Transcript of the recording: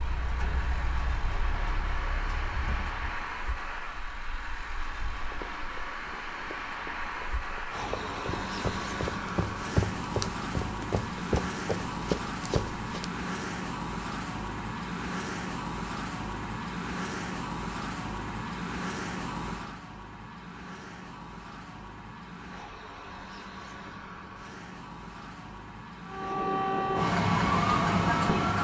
(no speech)